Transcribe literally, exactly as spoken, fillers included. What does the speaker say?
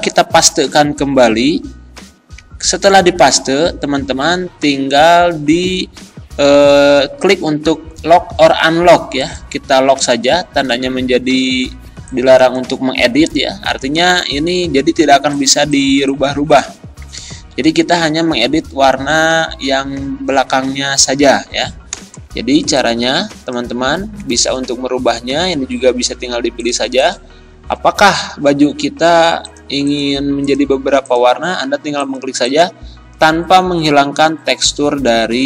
kita pastekan kembali. Setelah dipaste, teman-teman tinggal di eh, klik untuk lock or unlock ya. Kita lock saja, tandanya menjadi dilarang untuk mengedit ya. Artinya ini jadi tidak akan bisa dirubah-rubah. Jadi kita hanya mengedit warna yang belakangnya saja ya. Jadi caranya teman-teman bisa untuk merubahnya, ini juga bisa tinggal dipilih saja. Apakah baju kita ingin menjadi beberapa warna, Anda tinggal mengklik saja tanpa menghilangkan tekstur dari